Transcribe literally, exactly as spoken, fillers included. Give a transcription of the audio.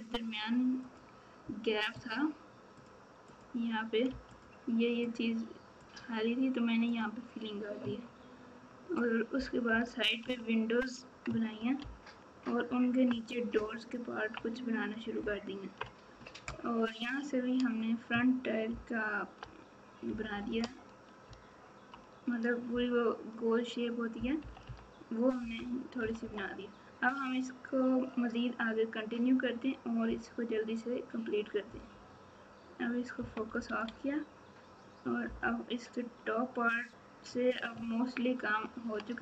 दरमियान गैप था यहाँ पे, ये ये चीज़ आ रही थी तो मैंने यहाँ पे फिलिंग कर दी और उसके बाद साइड पे विंडोज़ बनाई हैं और उनके नीचे डोर्स के पार्ट कुछ बनाना शुरू कर दिए और यहाँ से भी हमने फ्रंट टायर का बना दिया, मतलब पूरी वो गोल शेप होती है वो हमने थोड़ी सी बना दी। अब हम इसको मज़ीद आगे कंटिन्यू करते हैं और इसको जल्दी से कंप्लीट करते हैं। अब इसको फोकस ऑफ किया और अब इसके टॉप पार्ट से अब मोस्टली काम हो चुका